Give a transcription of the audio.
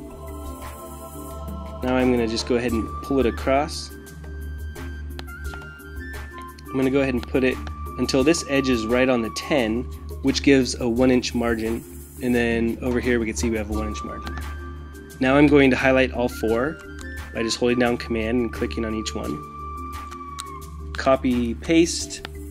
Now I'm going to just go ahead and pull it across. I'm going to go ahead and put it until this edge is right on the 10, which gives a 1-inch margin, and then over here we can see we have a 1-inch margin. Now I'm going to highlight all 4 by just holding down Command and clicking on each one. Copy, paste,